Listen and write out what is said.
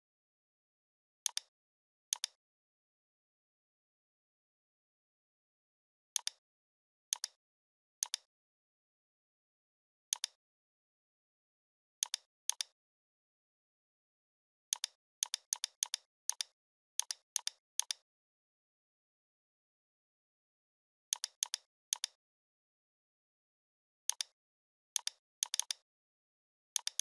(no speech)